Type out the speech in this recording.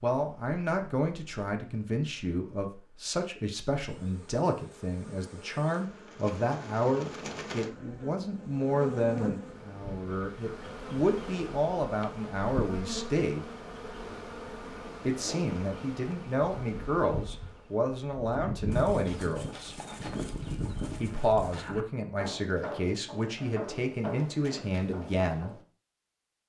Well, I'm not going to try to convince you of such a special and delicate thing as the charm of that hour. It wasn't more than an hour. It would be all about an hour we stayed. It seemed that he didn't know any girls, wasn't allowed to know any girls. He paused, looking at my cigarette case, which he had taken into his hand again.